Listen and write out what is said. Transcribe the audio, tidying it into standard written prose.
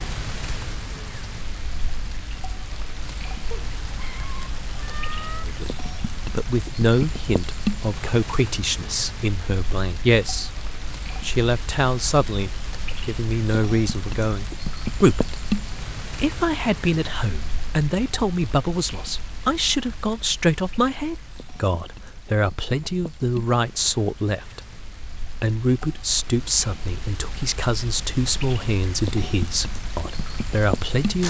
but with no hint of coquettishness in her blank. "Yes." She left town suddenly, giving me no reason for going. "Rupert, if I had been at home and they told me Bubba was lost, I should have gone straight off my head." God, there are plenty of the right sort left. And Rupert stooped suddenly and took his cousin's 2 small hands into his. God, there are plenty